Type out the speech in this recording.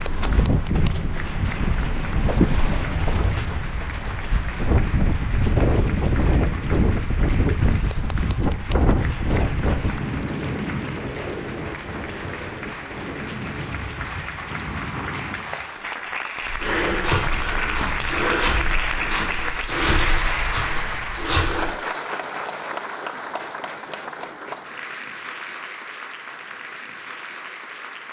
(no speech)